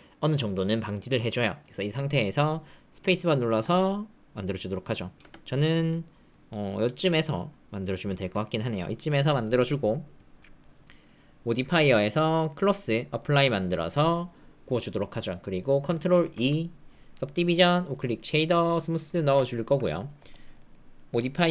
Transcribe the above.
어느 정도는 방지를 해줘요. 그래서 이 상태에서 스페이스바 눌러서 만들어주도록 하죠. 저는 이쯤에서 만들어주면 될 것 같긴 하네요. 이쯤에서 만들어주고 모디파이어에서 클로스 어플라이 만들어서 구워주도록 하죠. 그리고 컨트롤 E, सब디비전, 우클릭 쉐이더, 스무스 넣어줄 거고요. 모디파이